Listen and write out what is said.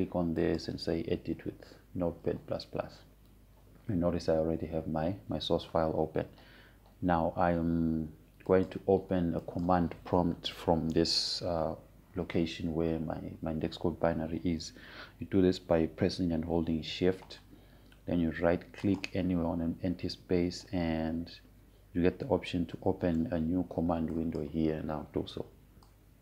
click on this and say edit with Notepad++. You notice I already have my source file open. Now I am going to open a command prompt from this location where my index code binary is. You do this by pressing and holding Shift, then you right click anywhere on an empty space and you get the option to open a new command window here. Now do so.